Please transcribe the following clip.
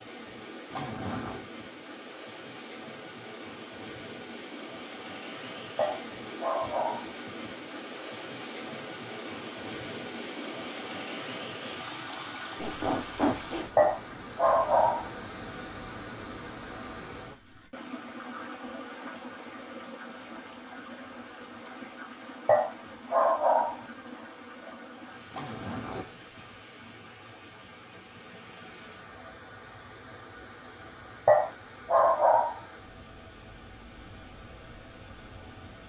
(no speech)